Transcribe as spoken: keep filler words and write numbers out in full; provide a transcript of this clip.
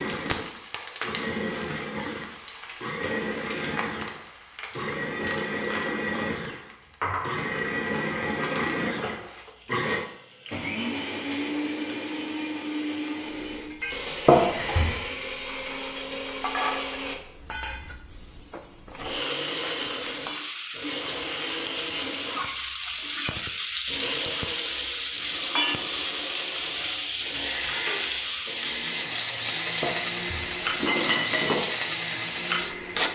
(no speech)